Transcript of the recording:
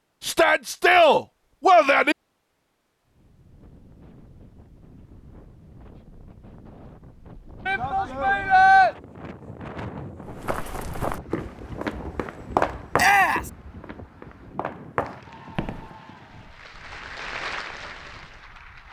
Stand still! Well then... Ass!